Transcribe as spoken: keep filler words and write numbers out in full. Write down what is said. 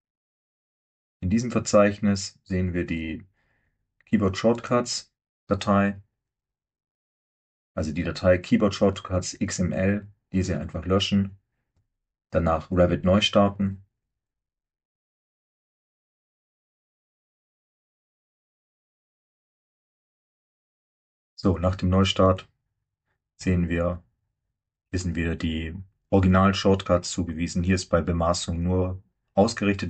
In diesem Verzeichnis sehen wir die Keyboard Shortcuts Datei, also die Datei Keyboard Shortcuts X M L, diese einfach löschen, danach Revit neu starten. So, nach dem Neustart sehen wir, hier sind wieder die Original-Shortcuts zugewiesen. Hier ist bei Bemaßung nur ausgerichtete